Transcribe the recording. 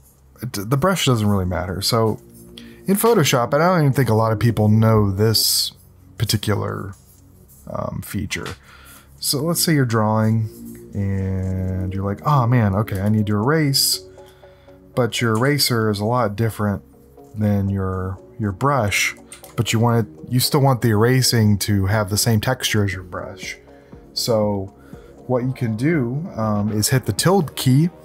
the brush doesn't really matter. So in Photoshop, and I don't even think a lot of people know this particular feature. So let's say you're drawing and you're like, oh man, okay, I need to erase, but your eraser is a lot different than your brush, but you still want the erasing to have the same texture as your brush. So what you can do is hit the tilde key